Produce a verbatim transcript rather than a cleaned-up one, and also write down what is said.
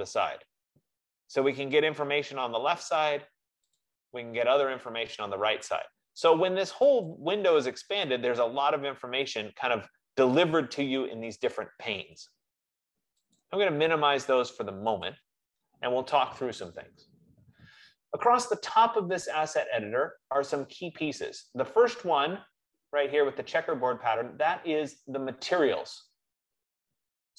the side. So we can get information on the left side, we can get other information on the right side. So when this whole window is expanded, there's a lot of information kind of delivered to you in these different panes. I'm going to minimize those for the moment, and we'll talk through some things. Across the top of this asset editor are some key pieces. The first one, right here with the checkerboard pattern, that is the materials.